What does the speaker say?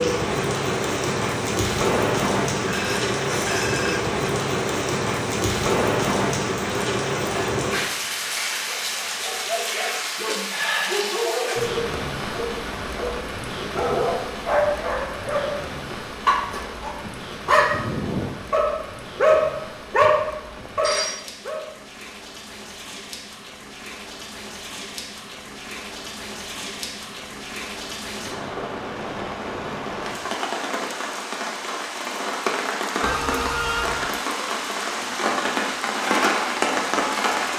(no speech)